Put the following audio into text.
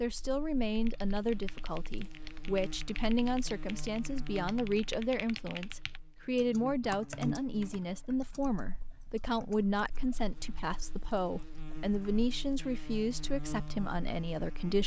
there still remained another difficulty, which, depending on circumstances beyond the reach of their influence, created more doubts and uneasiness than the former. The count would not consent to pass the Po, and the Venetians refused to accept him on any other conditions.